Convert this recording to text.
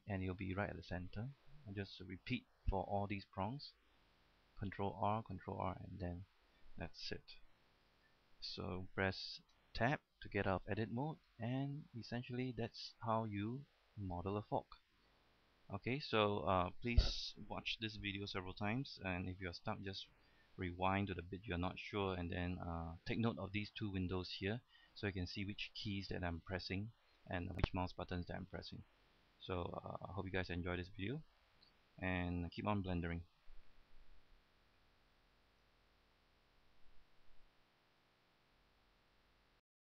and you'll be right at the center. And just repeat for all these prongs. Control R, and then that's it. So press Tab to get out of edit mode, and essentially that's how you model a fork. Okay, so please watch this video several times, and if you're stuck, just rewind to the bit you're not sure, and then take note of these two windows here so you can see which keys that I'm pressing and which mouse buttons that I'm pressing. So I hope you guys enjoy this video, and keep on blendering.